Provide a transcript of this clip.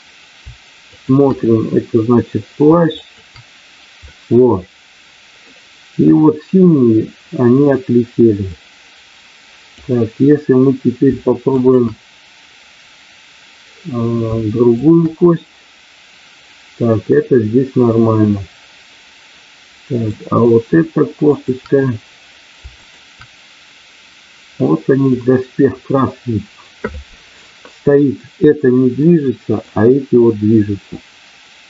Смотрим, это значит flash. Вот. И вот синие, они отлетели. Так, если мы теперь попробуем другую кость. Так, это здесь нормально. Так, а вот эта косточка, вот они, доспех красный стоит, это не движется, а эти вот движутся.